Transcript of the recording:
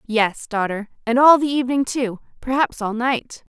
Yes, daughter, and all the evening too, perhaps all night.